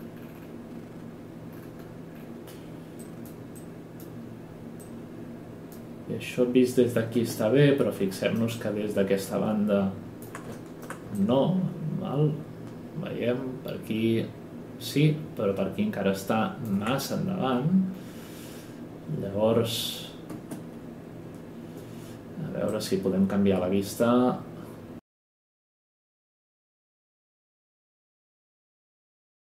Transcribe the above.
I això vist des d'aquí està bé, però fixem-nos que des d'aquesta banda no, val? Veiem, per aquí sí, però per aquí encara està massa endavant. Llavors, a veure si podem canviar la vista.